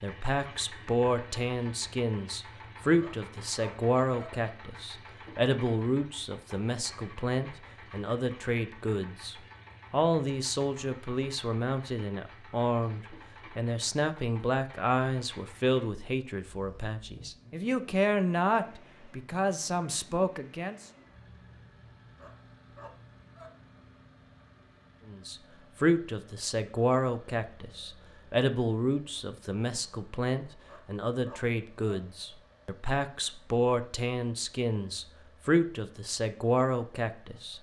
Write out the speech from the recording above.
Their packs bore tanned skins, fruit of the saguaro cactus, edible roots of the mescal plant, and other trade goods. All these soldier police were mounted and armed, and their snapping black eyes were filled with hatred for Apaches. If you care not, because some spoke against fruit of the saguaro cactus, edible roots of the mescal plant, and other trade goods. Their packs bore tanned skins, fruit of the saguaro cactus,